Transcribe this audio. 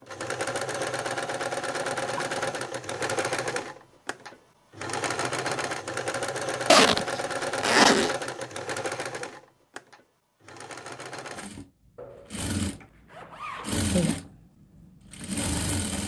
(no speech)